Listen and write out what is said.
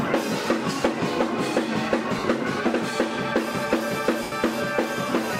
(no speech)